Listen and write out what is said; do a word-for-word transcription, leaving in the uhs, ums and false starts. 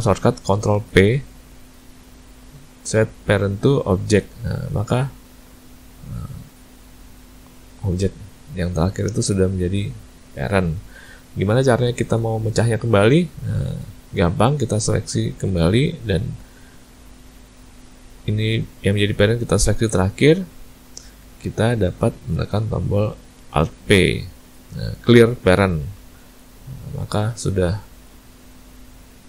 shortcut Control P, set parent to object. Nah, maka uh, objek yang terakhir itu sudah menjadi parent. Gimana caranya kita mau mecahnya kembali? Nah, gampang, kita seleksi kembali dan ini yang menjadi parent kita seleksi terakhir, kita dapat menekan tombol Alt P. Nah, clear parent. Nah, maka sudah